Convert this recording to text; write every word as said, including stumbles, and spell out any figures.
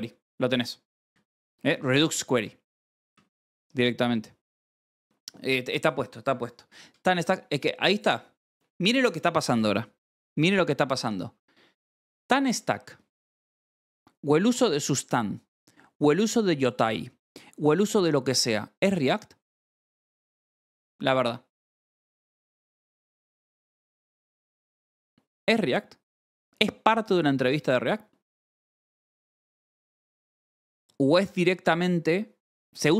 Lo tenés. ¿Eh? Redux Query. Directamente. Eh, está puesto, está puesto. Está en esta, es que ahí está. Mire lo que está pasando ahora. Mire lo que está pasando. Tan stack, o el uso de Sustan, o el uso de Yotai, o el uso de lo que sea, ¿es React? La verdad. ¿Es React? ¿Es parte de una entrevista de React? ¿O es directamente, se usa